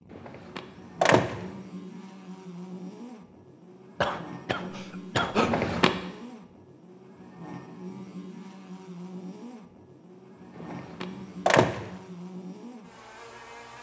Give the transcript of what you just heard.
(no speech)